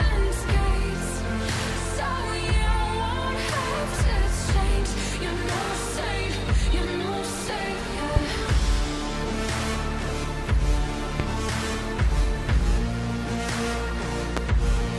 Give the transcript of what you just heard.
(no speech)